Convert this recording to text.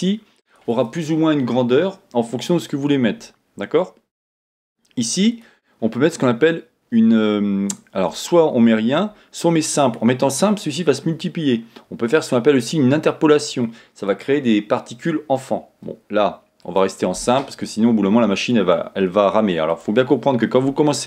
Ici aura plus ou moins une grandeur en fonction de ce que vous voulez mettre. D'accord? Ici, on peut mettre ce qu'on appelle une... alors, soit on met rien, soit on met simple. En mettant simple, celui-ci va se multiplier. On peut faire ce qu'on appelle aussi une interpolation. Ça va créer des particules enfants. Bon, là, on va rester en simple, parce que sinon, au bout d'un moment, la machine, elle va ramer. Alors, il faut bien comprendre que quand vous commencez